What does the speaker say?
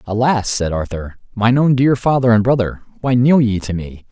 "Alas," said Arthur, "mine own dear father and brother, why kneel ye to me?